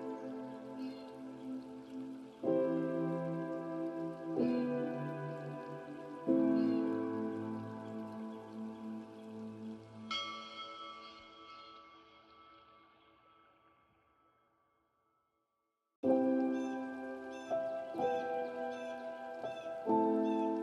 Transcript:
(no speech)